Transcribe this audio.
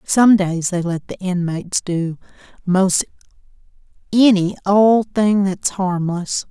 Some days they let the inmates do most any old thing that's harmless.